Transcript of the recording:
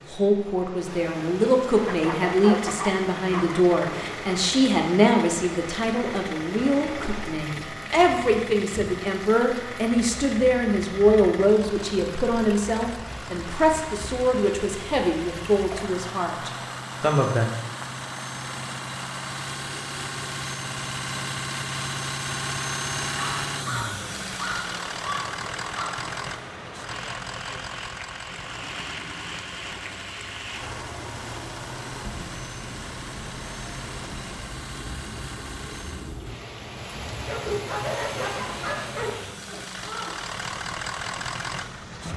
Whole court was there, and a little cookmaid had leave to stand behind the door, and she had now received the title of a real cookmaid. "Everything," said the emperor, and he stood there in his royal robes which he had put on himself, and pressed the sword which was heavy with gold to his heart. Some of them.